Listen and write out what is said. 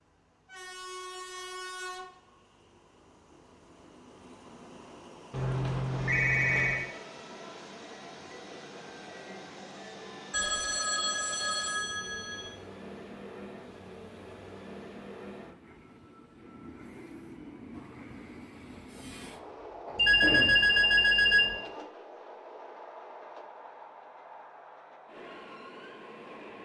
(no speech)